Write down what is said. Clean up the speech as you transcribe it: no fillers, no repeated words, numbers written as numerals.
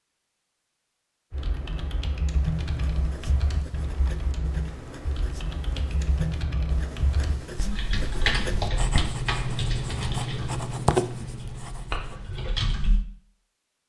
(no speech)